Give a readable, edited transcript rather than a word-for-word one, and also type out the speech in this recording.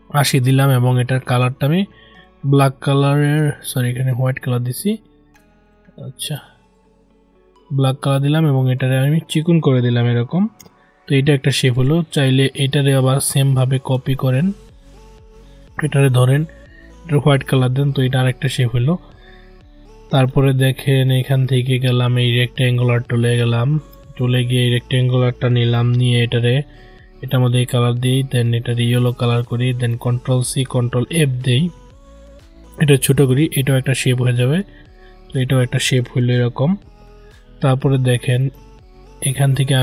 80 দিলাম এবং এটার কালারটা আমি ব্ল্যাক কালারের সরি এখানে হোয়াইট কালার দিছি আচ্ছা ব্ল্যাক কালার দিলাম এবং এটারে আমি চিকন করে দিলাম এরকম তো এটা একটা শেপ হলো চাইলে এটারে আবার সেম ভাবে কপি করেন এটারে ধরেন এটা হোয়াইট কালার দেন তো এটা আরেকটা শেপ হলো তারপরে দেখেন এখান থেকে গেলাম এই রেক্ট্যাঙ্গুলার টুলে গেলাম টুলে গিয়ে এই রেক্ট্যাঙ্গুলারটা নিলাম নিয়ে এটারে এটার মধ্যে এই কালার দিই দেন এটা ইয়েলো কালার করি দেন কন্ট্রোল সি কন্ট্রোল এফ দেই এটা ছোট করি এটাও একটা শেপ হয়ে যাবে তো এটাও একটা শেপ হলো এরকম তারপরে দেখেন এখান থেকে